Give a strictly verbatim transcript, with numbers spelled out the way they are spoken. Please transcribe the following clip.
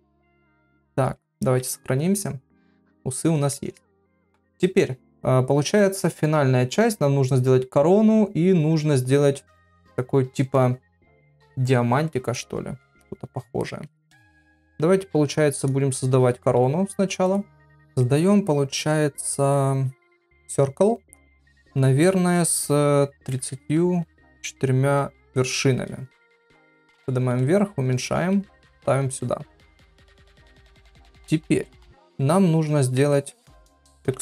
Так, давайте сохранимся. Усы у нас есть. Теперь, получается, финальная часть. Нам нужно сделать корону и нужно сделать такой типа диамантика, что ли. Что-то похожее. Давайте, получается, будем создавать корону сначала. Создаем, получается, circle. Наверное, с тридцатью четырьмя вершинами. Поднимаем вверх, уменьшаем, ставим сюда. Теперь нам нужно сделать